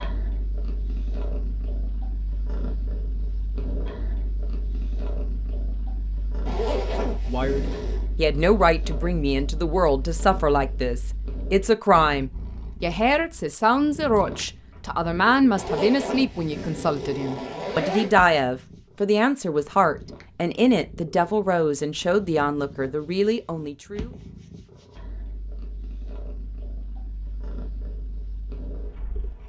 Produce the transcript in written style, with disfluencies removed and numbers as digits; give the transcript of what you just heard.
Wired. You had no right to bring me into the world to suffer like this. It's a crime. You heard the sounds of Roach. The other man must have been asleep when you consulted him. What did he die of? For the answer was heart, and in it the devil rose and showed the onlooker the really only true.